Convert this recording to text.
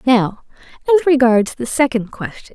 Now, as regards the second question,